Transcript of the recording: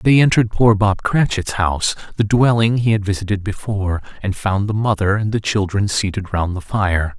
They entered poor Bob Cratchit's house, the dwelling he had visited before, and found the mother and the children seated round the fire.